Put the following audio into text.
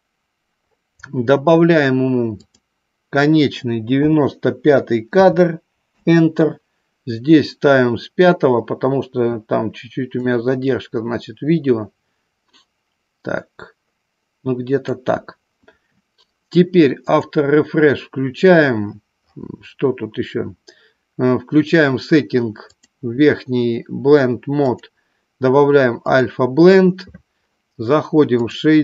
Добавляем ему конечный 95-й кадр. Enter. Здесь ставим с 5-го, потому что там чуть-чуть у меня задержка, значит, видео. Так. Ну, где-то так. Теперь авторефреш включаем. Что тут еще? Включаем сеттинг верхний Blend Mode. Добавляем Alpha Blend. Заходим в Shade.